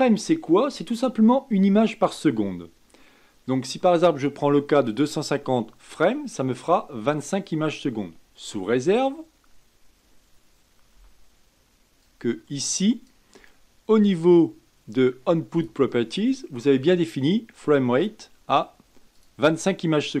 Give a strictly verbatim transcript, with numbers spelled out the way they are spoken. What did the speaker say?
Time, c'est quoi? C'est tout simplement une image par seconde. Donc si par exemple je prends le cas de deux cent cinquante frames, ça me fera vingt-cinq images secondes. Sous réserve que ici, au niveau de Output Properties, vous avez bien défini frame rate à vingt-cinq images secondes.